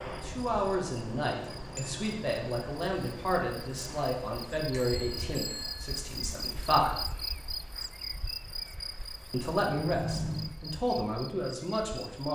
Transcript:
2 hours in the night, a sweet babe like a lamb departed this life on February 18th, 1675. And to let me rest, and told him I would do as much more tomorrow.